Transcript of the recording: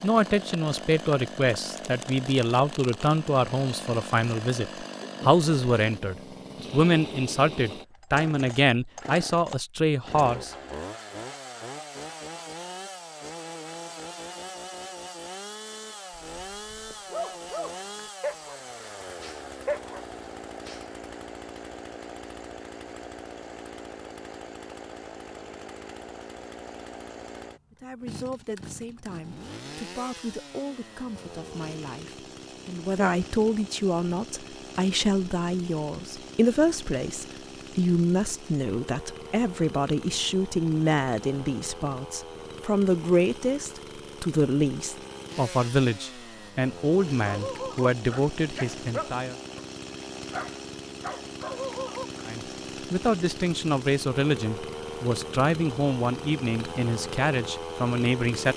No attention was paid to our requests that we be allowed to return to our homes for a final visit. Houses were entered. Women insulted. Time and again, I saw a stray horse. I resolved at the same time to part with all the comfort of my life, and whether I told it you or not, I shall die yours. In the first place, you must know that everybody is shooting mad in these parts, from the greatest to the least. Of our village, an old man who had devoted his entire life, without distinction of race or religion, was driving home one evening in his carriage from a neighboring settlement.